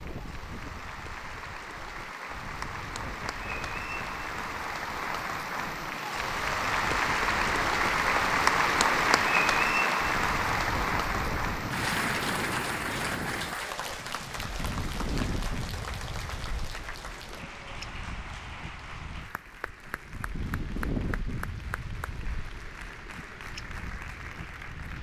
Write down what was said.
(no speech)